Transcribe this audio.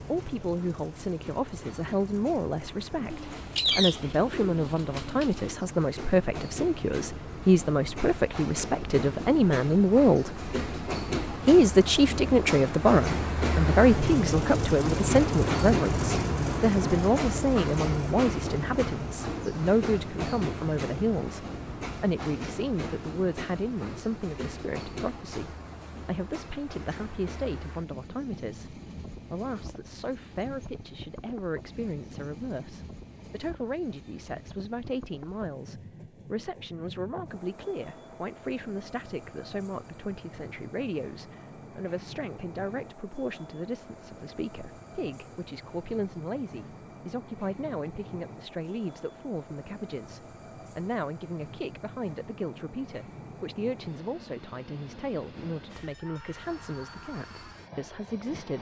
all people who hold sinecure offices are held in more or less respect. And as the Belfryman of Vondel Thymitus has the most perfect of sinecures, he is the most perfectly respected of any man in the world. He is the chief dignitary of the borough, and the very pigs look up to him with a sentiment of reverence. There has been long a saying among the wisest inhabitants that no good can come from over the hills, and it really seemed that the words had in them something of the spirit of prophecy. I have thus painted the happy estate of Vondel Thymitus. Alas, that so fair a picture should ever experience a reverse. The total range of these sets was about 18 miles. Reception was remarkably clear, quite free from the static that so marked the 20th century radios, and of a strength in direct proportion to the distance of the speaker. Pig, which is corpulent and lazy, is occupied now in picking up the stray leaves that fall from the cabbages, and now in giving a kick behind at the gilt repeater, which the urchins have also tied to his tail in order to make him look as handsome as the cat. This has existed